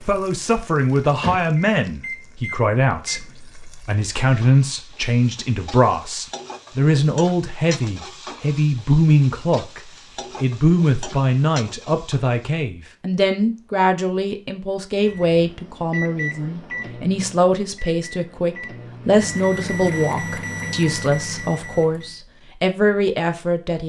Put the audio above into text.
fellow suffering with the higher men," he cried out, and his countenance changed into brass. "There is an old heavy booming clock. It boometh by night up to thy cave." And then, gradually, impulse gave way to calmer reason, and he slowed his pace to a quick, less noticeable walk. Useless, of course. Every effort that he